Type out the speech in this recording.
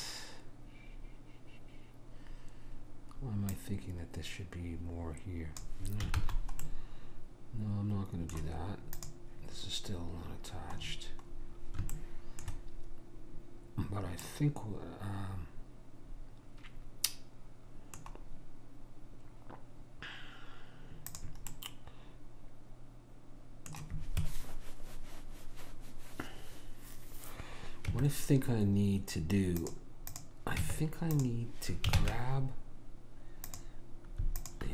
Why am I thinking that this should be more here? No, I'm not going to do that. This is still not attached. But I think what I think I need to do, I think I need to grab